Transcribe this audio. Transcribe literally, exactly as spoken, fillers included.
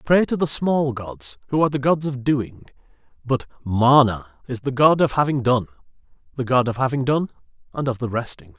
Pray to the small gods, who are the gods of doing. But Mana is the god of having done, the god of having done and of the resting.